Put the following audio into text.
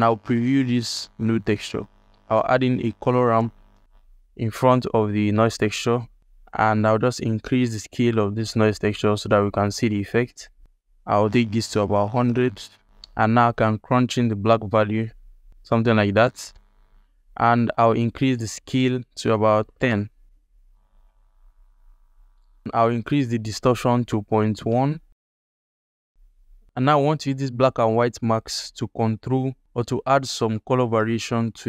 Now preview this new texture. I'll add in a color ramp in front of the noise texture, and I'll just increase the scale of this noise texture so that we can see the effect. I'll take this to about 100, and now I can crunch in the black value, something like that, and I'll increase the scale to about 10. I'll increase the distortion to 0.1, and now I want to use these black and white marks to control or to add some color variation to